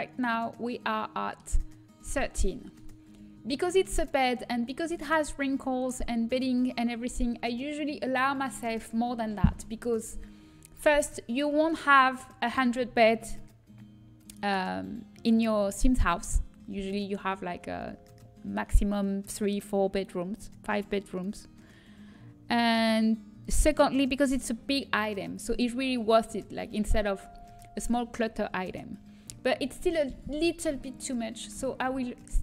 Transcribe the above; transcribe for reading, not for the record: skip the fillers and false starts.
Right now we are at 13. Because it's a bed and because it has wrinkles and bedding and everything, I usually allow myself more than that, because first, you won't have 100 beds in your Sims house. Usually you have like a maximum 3-4 bedrooms, 5 bedrooms. And secondly, because it's a big item, so it's really worth it, like instead of a small clutter item. But it's still a little bit too much, so I will